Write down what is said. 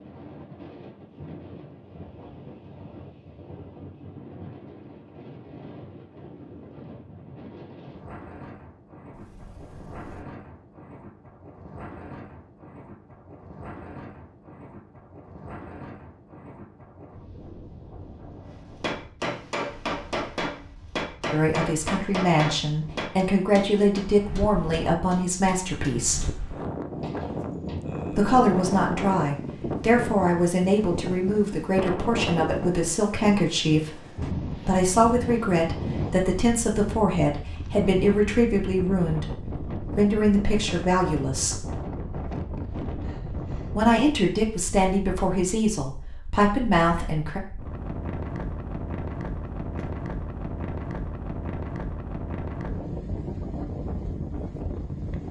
Of his country mansion and congratulated Dick warmly upon his masterpiece. The collar was not dry, therefore I was enabled to remove the greater portion of it with a silk handkerchief, but I saw with regret that the tints of the forehead had been irretrievably ruined, rendering the picture valueless. When I entered, Dick was standing before his easel, pipe in mouth and